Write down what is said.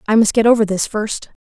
I must get over this first.